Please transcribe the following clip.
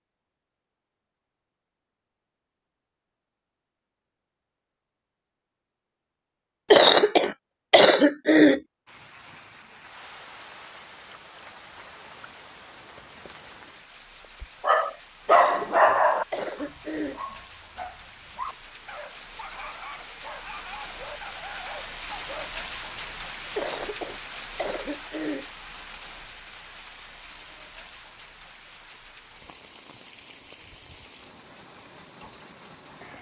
(no speech)